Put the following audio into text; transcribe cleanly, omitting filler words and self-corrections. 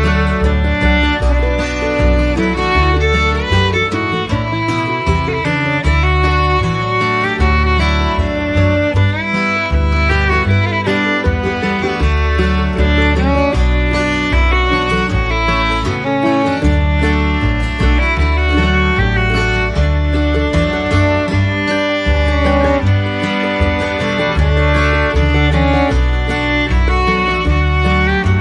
(no speech)